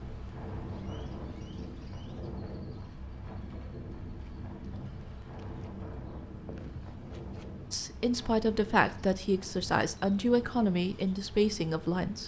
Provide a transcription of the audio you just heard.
in spite of the fact that he exercised undue economy in the spacing of lines.